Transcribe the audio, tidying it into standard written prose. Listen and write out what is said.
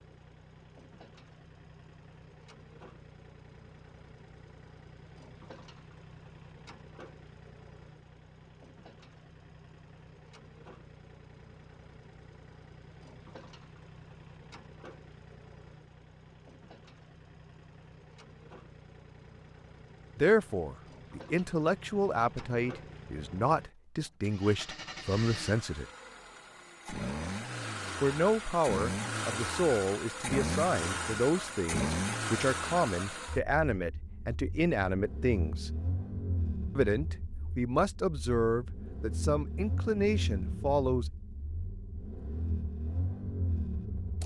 Therefore, the intellectual appetite is not distinguished from the sensitive. For no power of the soul is to be assigned to those things which are common to animate and to inanimate things. Evident, we must observe that some inclination follows